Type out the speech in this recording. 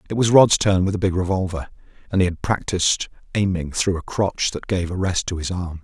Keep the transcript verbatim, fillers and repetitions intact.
It was Rod's turn with a big revolver, and he had practiced aiming through a crotch that gave a rest to his arm.